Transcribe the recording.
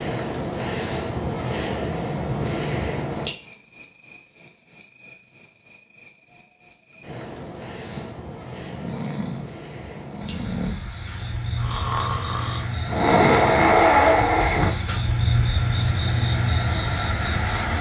(no speech)